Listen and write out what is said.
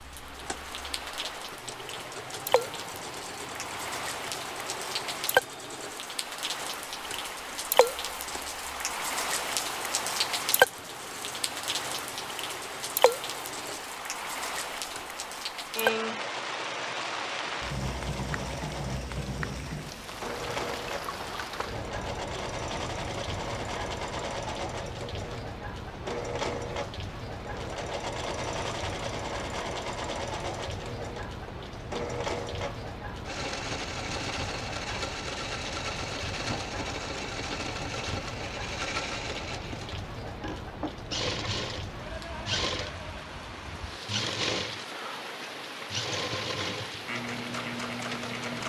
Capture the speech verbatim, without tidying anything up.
(no speech)